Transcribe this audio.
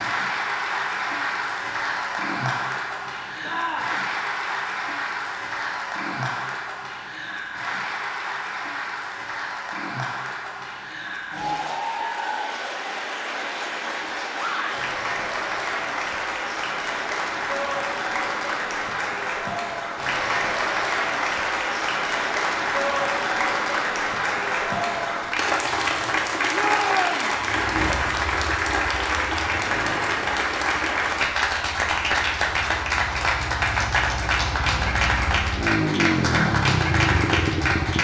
(no speech)